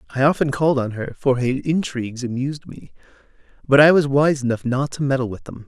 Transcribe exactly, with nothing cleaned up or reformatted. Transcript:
I often called on her, for her intrigues amused me, but I was wise enough not to meddle with them.